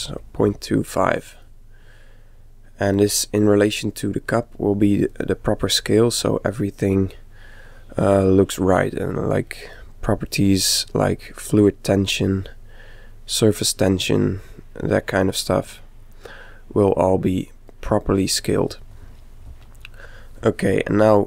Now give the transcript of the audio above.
0.25. And this in relation to the cup will be the proper scale, so everything looks right, and like properties like fluid tension, surface tension, that kind of stuff will all be properly scaled. Okay, and now